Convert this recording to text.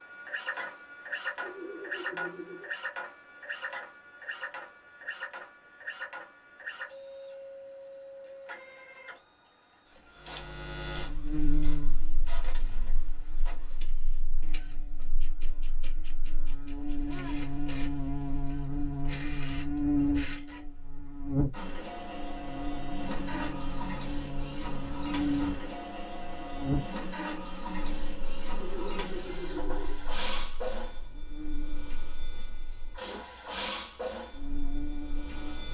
(no speech)